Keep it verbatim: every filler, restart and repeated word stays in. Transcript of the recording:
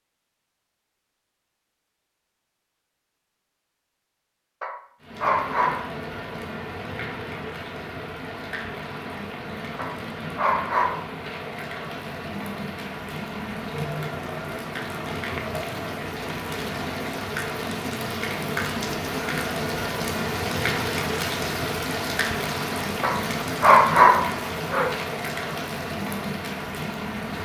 (no speech)